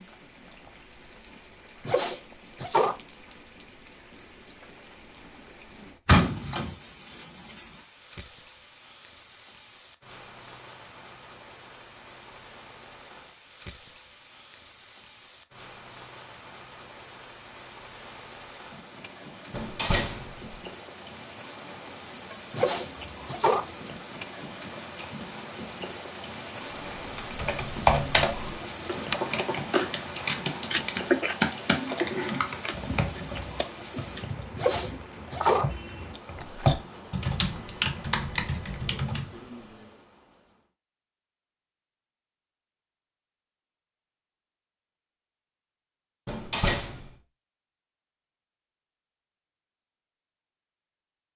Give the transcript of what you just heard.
(no speech)